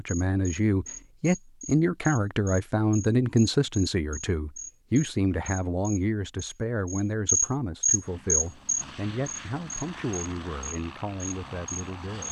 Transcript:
such a man as you, yet in your character I found an inconsistency or two. You seem to have long years to spare when there's a promise to fulfill, and yet how punctual you were in calling with that little bill.